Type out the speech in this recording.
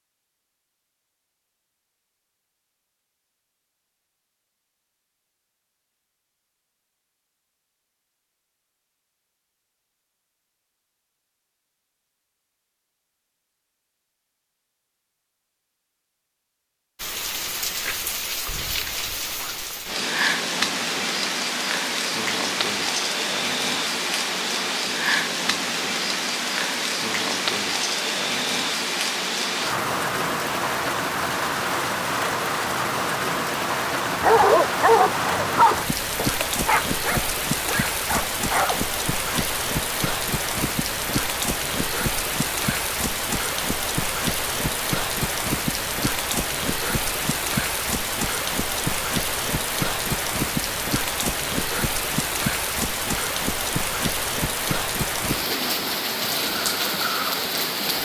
(no speech)